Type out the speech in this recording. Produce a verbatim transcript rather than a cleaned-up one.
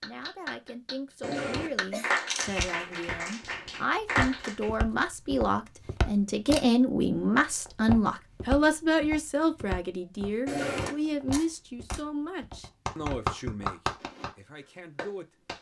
Now that I can think so clearly, said Raggedy Ann, I think the door must be locked, and to get in, we must unlock. Tell us about yourself, Raggedy dear. We have missed you so much. No, if Shoemake. If I can't do it,